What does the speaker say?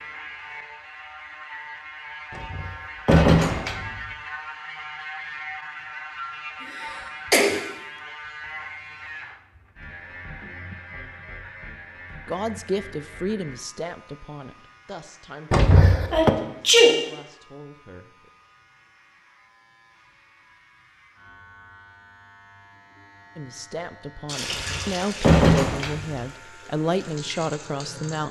God's gift of freedom is stamped upon it. Thus, time to last told her. And is stamped upon it. Now peeped over her head. A lightning shot across the mountain.